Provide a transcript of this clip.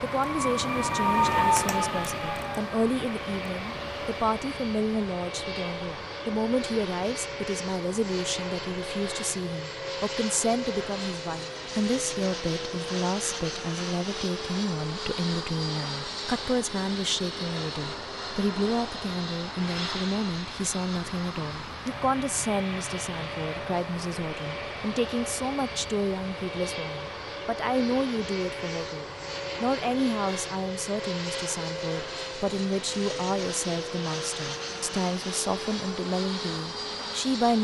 The conversation was changed as soon as possible, and early in the evening, the party from Milner Lodge returned home. The moment he arrives, it is my resolution that you refuse to see him, or consent to become his wife. And this here bit is the last bit as he'll ever take anyone to In-Between Land. Cuthbert's hand was shaking a little, but he blew out the candle, and then for the moment he saw nothing at all. "You condescend, Mr. Sandford," cried Mrs. Horton, "in taking so much to a young heedless woman. But I know you do it for her good. Not any house, I am certain, Mr. Sandford, but in which you are yourself the master. Its times will soften into melancholy. She by